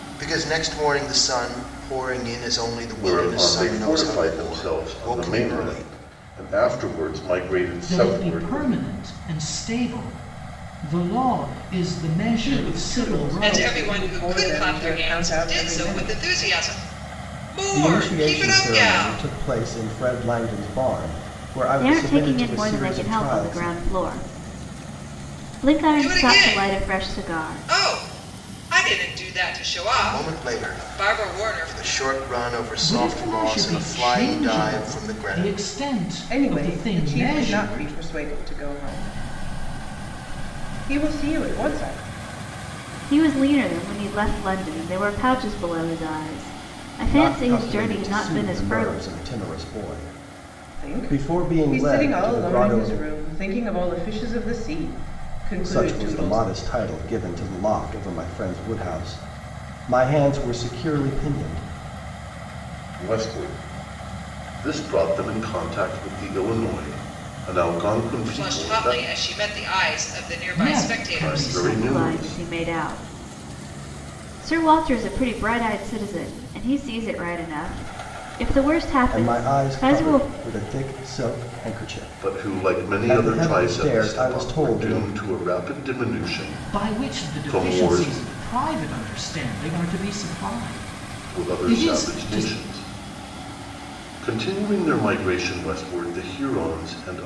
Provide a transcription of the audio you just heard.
Because next morning the sun, pouring in as only the wilderness sun knows how to themselves on the mainland, and afterwards migrated southward. They'll be permanent and stable. The law is the measure of civil rights. And everyone who could clap their hands did so with enthusiasm. More! Keep it up, gal! Took place in Fred Langdon's barn, where I was submitted to a series of trials. They aren't taking in more than they can help on the ground floor. Blinkiron stopped to light a fresh cigar. Oh! I didn't do that to show off. A moment later, Barbara Warner with a short run over soft moss and a flying dive from the ground. The extent anyway, of the thing the chief could not be persuaded to go home. He will see you at once, I think. He was leaner than when he left London, and there were pouches below his eyes. I fancy his journey had not been as furless. Before being led sitting all alone in his room, thinking of all the fishes of the sea. Such was the modest title given to the loft over my friend's woodhouse. My hands were securely pinioned. Westward. This brought them in contact with the Illinois, an Algonquin people. Flushed hotly as she met the eyes of the nearby spectators. Very numerous. He made out. Sir Walter is a pretty bright-eyed citizen, and he sees it right enough. If the worst happens, and my eyes covered with a thick silk handkerchief. But who, like many other triceps, were doomed to a rapid diminution. By which the deficiencies of private understanding are to be supplied. With other savage nations. Continuing their migration westward, the Hurons and